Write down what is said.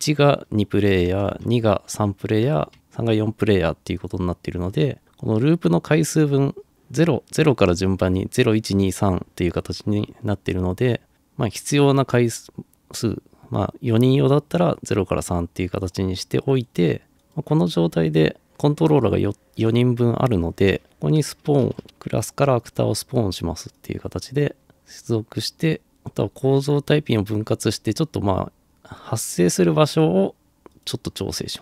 1が2プレイヤー、2が3プレイヤー、3が4プレイヤーっていうことになっているので、このループの回数分0から順番に0、1、2、3っていう形になっているので、必要な回数、4人用だったら0から3っていう形にしておいて、この状態でコントローラーが 4人分あるので、ここにスポーン、クラスからアクターをスポーンしますっていう形で接続して、あとは構造タイピンを分割して、ちょっと発生する場所をちょっと調整し